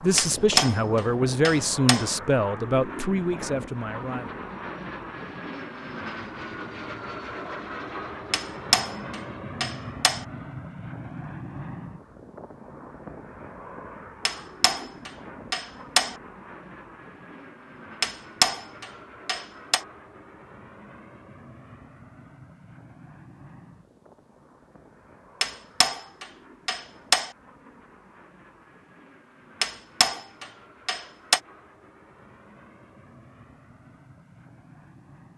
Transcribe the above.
This suspicion, however, was very soon dispelled about 3 weeks after my arrival.